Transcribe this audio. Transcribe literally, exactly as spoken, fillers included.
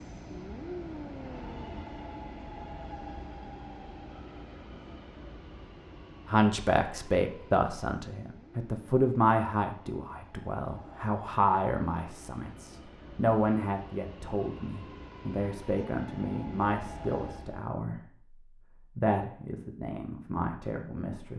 Hunchback spake thus unto him, At the foot of my height do I dwell. How high are my summits? No one hath yet told me. And there spake unto me in my stillest hour, That is the name of my terrible mistress.